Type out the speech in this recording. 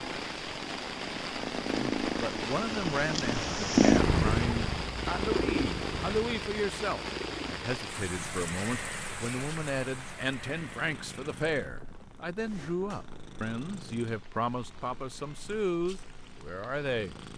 But one of them ran down to the cab crying, "Alois for yourself." I hesitated for a moment when the woman added, "And 10 francs for the fare." I then drew up. "Friends, you have promised Papa some sous. Where are they?"